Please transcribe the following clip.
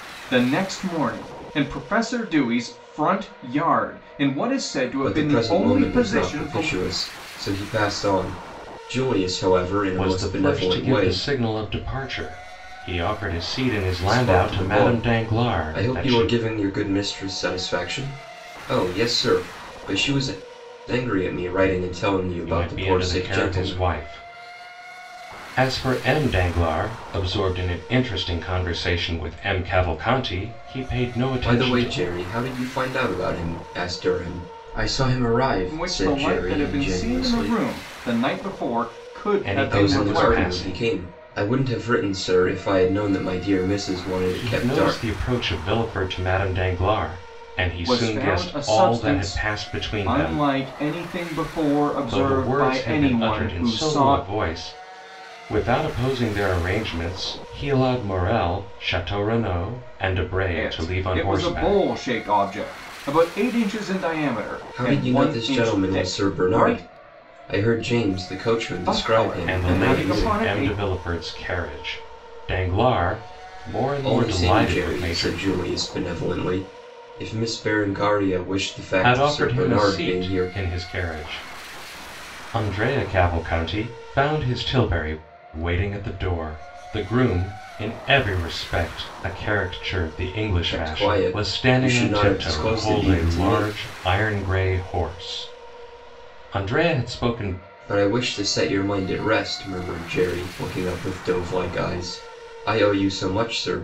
The next morning, in Professor Dewey's front yard, in what is said to have been the only position propitious, so he passed on. Julius, however, in a most benevolent way, to give the signal of departure. He offered his seat in his landau to Madame Danglars. I hope you are giving your good mistress satisfaction? Oh, yes, sir. But she was angry at me writing and telling you about the poor sick gentleman's wife. As for M. Danglars, absorbed in an interesting conversation with M. Cavalcanti, he paid no attention. By the way, Jerry, how did you find out about him? Asked Durham. I saw him arrive, said Jerry, ingenuously. The night before could have been when he came. I wouldn't have written, sir, if I had known that my dear Mrs. wanted it kept dark. He noticed the approach of Villefort to Madame Danglars, and he soon guessed all that had passed between them. Unlike anything before observed by anyone who saw a voice. Without opposing their arrangements, he allowed Morel, Chateau Renaud, and Debray to leave on horseback. It was a bowl-shaped object, about 8 inches in diameter. How did you know this gentleman was Sir Bernard? Right? I heard James, the coachman, describe him. And the ladies in M. de Villefort's carriage. Danglars, more and more delighted with Major Julius benevolently. If Miss Berengaria wished the fact of Sir Bernard being here in his carriage. Andrea Cavalcanti found his tilbury waiting at the door. The groom, in every respect a caricature of the English fashion, was standing on tiptoe holding a large iron-gray horse. Andrea had spoken. But I wish to set your mind at rest, murmured Jerry, looking up with dove-like eyes. I owe you so much, sir.